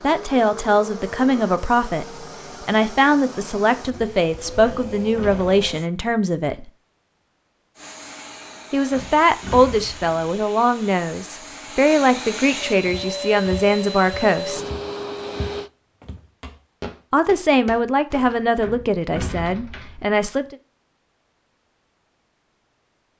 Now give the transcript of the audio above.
That tale tells of the coming of a prophet, and I found that the Select of the Faith spoke of the new revelation in terms of it. He was a fat, oldish fellow with a long nose, very like the Greek traders you see on the Zanzibar coast. All the same, I would like to have another look at it, I said, and I slipped it.